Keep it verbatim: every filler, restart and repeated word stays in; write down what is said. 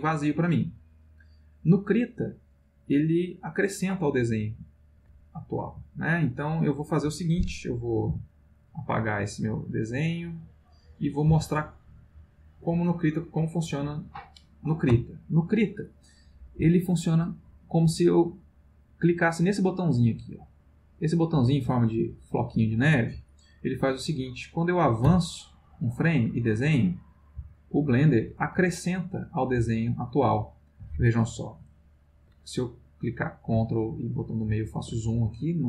vazio para mim. No Krita, ele acrescenta ao desenho atual, né? Então eu vou fazer o seguinte, eu vou apagar esse meu desenho e vou mostrar como no Krita, como funciona no Krita. No Krita, ele funciona como se eu clicasse nesse botãozinho aqui, ó. Esse botãozinho em forma de floquinho de neve, ele faz o seguinte, quando eu avanço um frame e desenho, o Blender acrescenta ao desenho atual. Vejam só, se eu clicar Ctrl e botão no meio, eu faço zoom aqui,